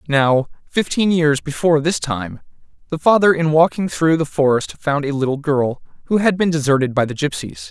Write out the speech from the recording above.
Now, 15 years before this time, the father in walking through the forest found a little girl who had been deserted by the gypsies.